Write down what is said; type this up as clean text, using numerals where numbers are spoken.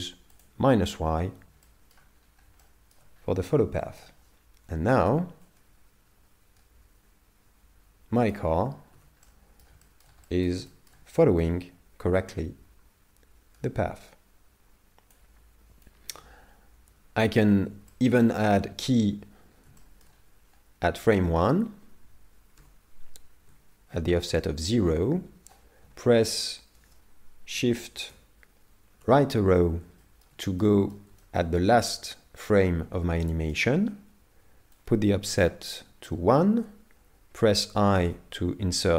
minus y for the follow path. And now my car is following correctly the path. I can even add key at frame 1 at the offset of 0, press Shift right arrow to go at the last frame of my animation, put the offset to 1, press I to insert